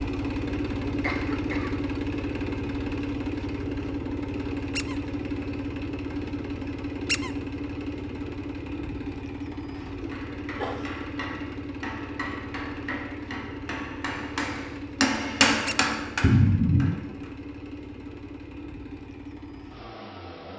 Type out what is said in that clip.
(no speech)